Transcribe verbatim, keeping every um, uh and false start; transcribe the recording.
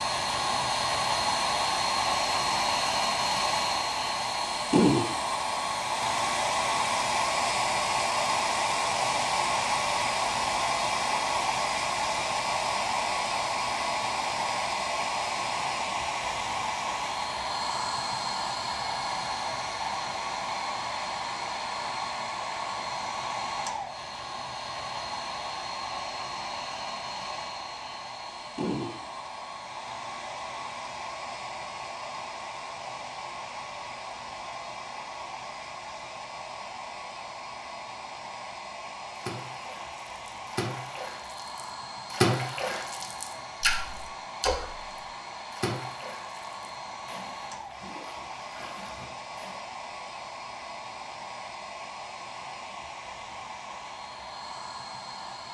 (no speech)